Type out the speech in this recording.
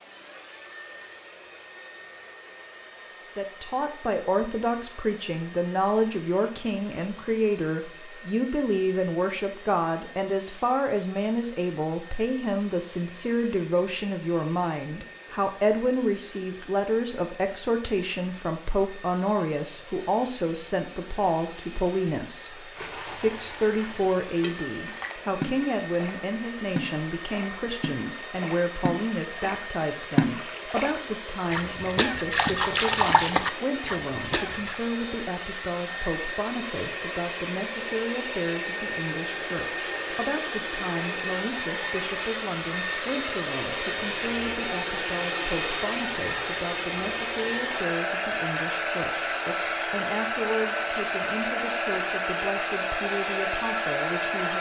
That taught by orthodox preaching the knowledge of your King and Creator, you believe and worship God, and as far as man is able, pay him the sincere devotion of your mind. How Edwin received letters of exhortation from Pope Honorius, who also sent the pall to Paulinus. 634 AD. How King Edwin and his nation became Christians, and where Paulinus baptized them. About this time, Mellitus, Bishop of London, went to Rome to confer with the Apostolic Pope Boniface about the necessary affairs of the English Church. About this time, Mellitus, Bishop of London, went to Rome to confer with the Apostolic Pope Boniface about the necessary affairs of the English Church, and afterwards taken into the Church of the Blessed Peter the Apostle, which he had